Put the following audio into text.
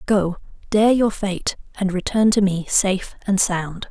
Go, dare your fate, and return to me safe and sound.